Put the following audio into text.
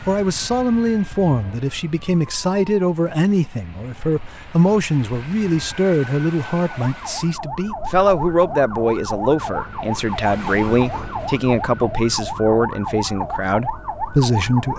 for I was solemnly informed that if she became excited over anything, or if her emotions were really stirred, her little heart might cease to beat. "The fellow who roped that boy is a loafer," answered Tad bravely, taking a couple paces forward and facing the crowd. Position to